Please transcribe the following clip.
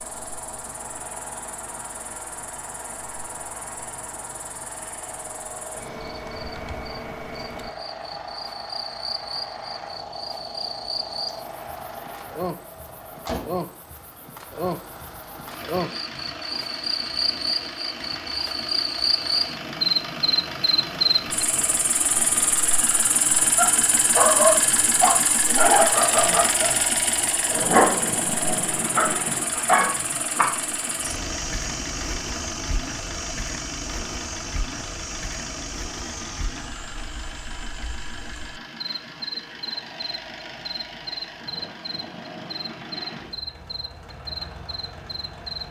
(no speech)